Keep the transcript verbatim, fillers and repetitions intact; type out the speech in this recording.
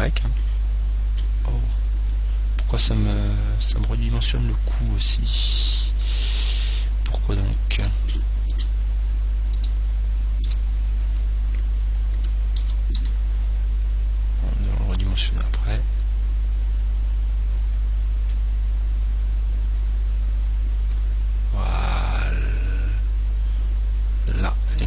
Hein. Oh. Pourquoi ça me ça me redimensionne le coup aussi? Pourquoi donc? On va le redimensionner après.